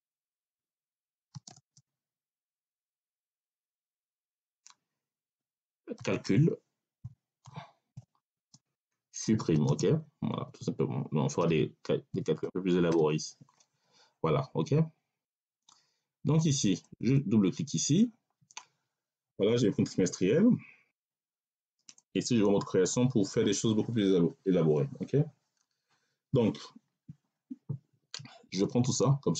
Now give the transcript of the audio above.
Calcul. Supprime, ok. Voilà, tout simplement. Mais on fera des calculs un peu plus élaborés ici. Voilà, ok. Donc ici, je double-clique ici. Voilà, j'ai pris une trimestrielle. Ici, je vais en mode création pour faire des choses beaucoup plus élaborées, ok. Donc, je prends tout ça comme